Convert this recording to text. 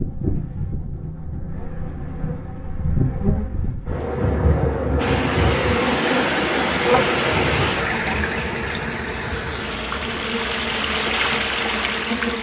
(no speech)